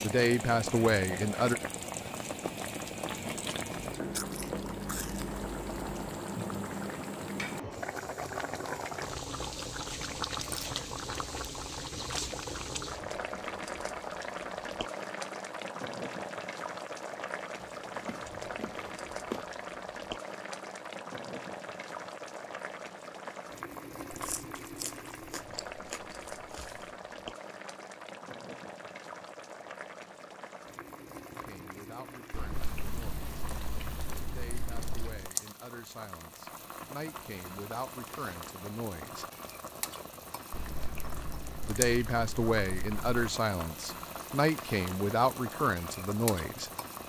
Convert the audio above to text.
The day he passed away in utter... silence. Night came without recurrence of the noise. The day passed away in utter silence. Night came without recurrence of the noise.